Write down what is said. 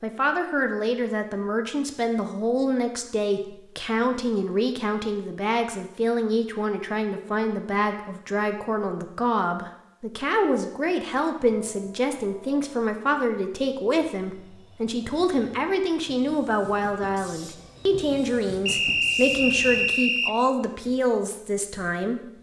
My father heard later that the merchant spent the whole next day counting and recounting the bags and filling each one and trying to find the bag of dried corn on the cob. The cow was great help in suggesting things for my father to take with him, and she told him everything she knew about Wild Island. Tangerines, making sure to keep all the peels this time,